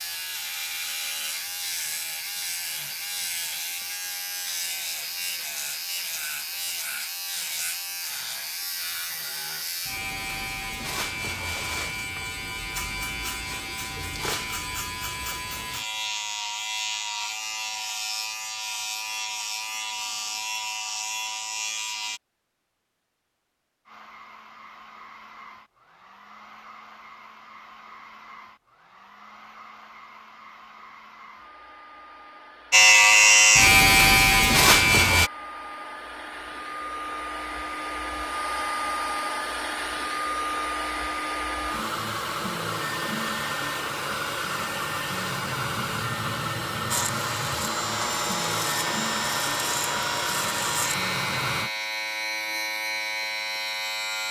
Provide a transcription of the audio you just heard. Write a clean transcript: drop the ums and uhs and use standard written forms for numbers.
(no speech)